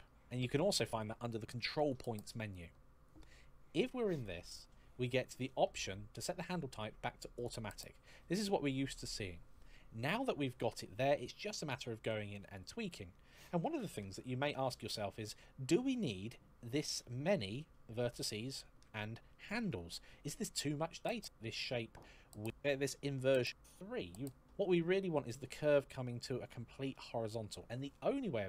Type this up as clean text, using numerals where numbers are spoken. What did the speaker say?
And you can also find that under the control points menu. If we're in this, we get the option to set the handle type back to automatic. This is what we're used to seeing. Now that we've got it there, it's just a matter of going in and tweaking. And one of the things that you may ask yourself is, do we need this many vertices and handles? Is this too much data? This shape with this inversion 3. What we really want is the curve coming to a complete horizontal. And the only way